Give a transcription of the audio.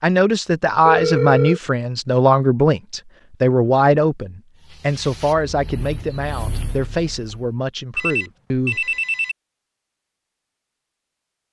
I noticed that the eyes of my new friends no longer blinked. They were wide open, and so far as I could make them out, their faces were much improved.